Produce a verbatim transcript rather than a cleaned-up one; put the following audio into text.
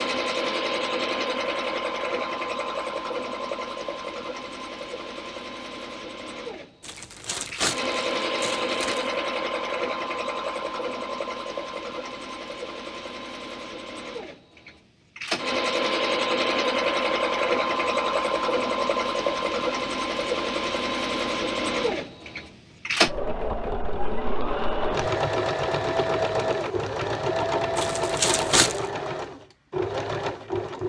(no speech)